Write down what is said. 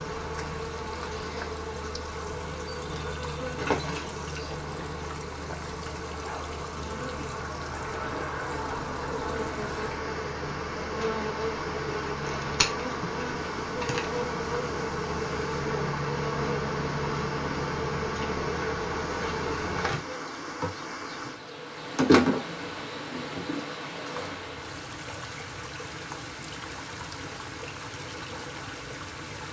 (no speech)